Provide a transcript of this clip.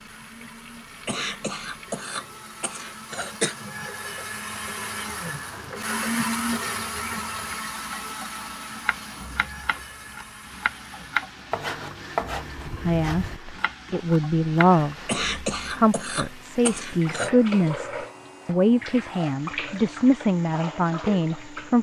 I asked. It would be love, comfort, safety, goodness. He waved his hand, dismissing Madame Fontaine from